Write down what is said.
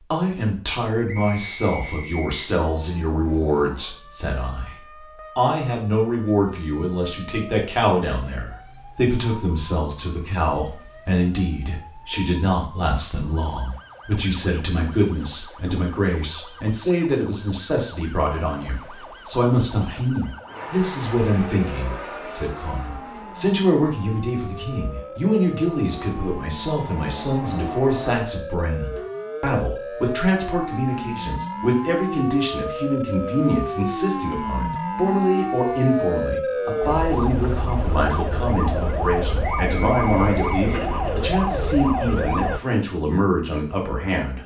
I am tired myself of your cells and your rewards, said I. I have no reward for you unless you take that cow down there. They betook themselves to the cow, and indeed, she did not last them long. But you said it to my goodness and to my grace, and say that it was necessity brought it on you, so I must not hang you. This is what I'm thinking, said Connor. Since you are working every day for the king, you and your gillies could put myself and my sons into 4 sacks of bran. Travel, with transport communications, with every condition of human convenience insisting upon it, formally or informally, a bilingual compromise will come into operation, and to my mind at least, the chances seem even that French will emerge on an upper hand.